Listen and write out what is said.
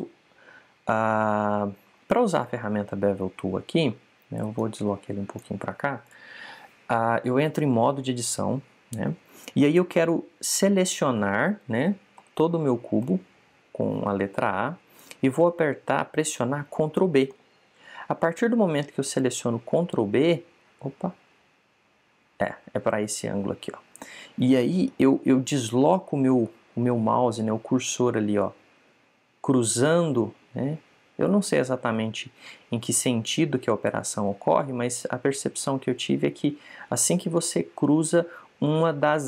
Para usar a ferramenta Bevel Tool aqui, né, eu vou deslocar ele um pouquinho para cá, eu entro em modo de edição, né, e aí eu quero selecionar, né, todo o meu cubo com a letra A e vou pressionar Ctrl B. A partir do momento que eu seleciono Ctrl B, é para esse ângulo aqui, ó. E aí eu desloco o meu mouse, né, o cursor ali, ó, cruzando, né? Eu não sei exatamente em que sentido que a operação ocorre, mas a percepção que eu tive é que assim que você cruza uma das